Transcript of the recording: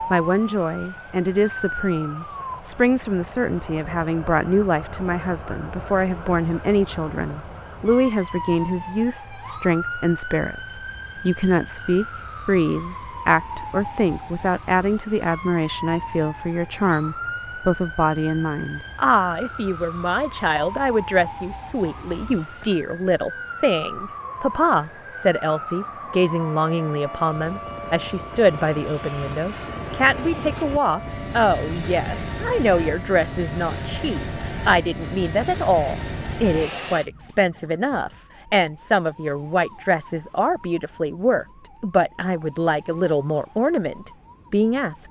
My one joy, and it is supreme, springs from the certainty of having brought new life to my husband before I have borne him any children. Louis has regained his youth, strength, and spirits. You cannot speak, breathe, act, or think without adding to the admiration I feel for your charm, both of body and mind. Ah, if you were my child, I would dress you sweetly, you dear little thing. Papa, said Elsie, gazing longingly upon them, as she stood by the open window, can't we take a walk? Oh, yes, I know your dress is not cheap. I didn't mean that at all. It is quite expensive enough, and some of your white dresses are beautifully worked, but I would like a little more ornament. Being asked